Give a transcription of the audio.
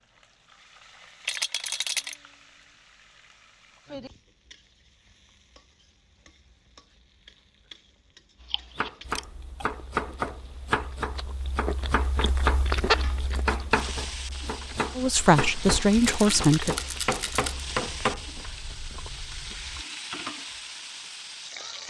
Was fresh, the strange horseman could...